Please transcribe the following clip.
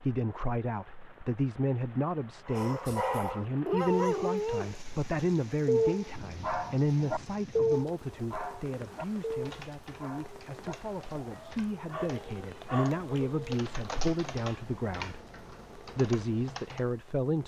He then cried out that these men had not abstained from affronting him even in his lifetime, but that in the very daytime, and in the sight of the multitude, they had abused him to that degree as to fall upon what he had dedicated, and in that way of abuse had pulled it down to the ground. The disease that Herod fell into